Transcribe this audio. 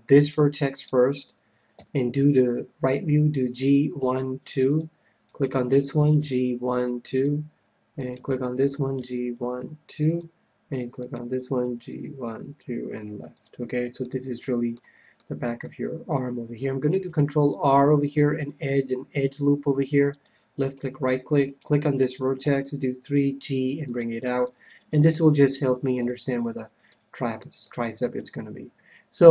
this vertex first and do the right view, do G1, 2. Click on this one, G1, 2, and click on this one, G1, 2, and click on this one, G1, 2, and left. Okay, so this is really the back of your arm over here. I'm going to do Control R over here and edge loop over here. Left click, right click, click on this vertex, do 3G and bring it out. And this will just help me understand where the tricep is going to be.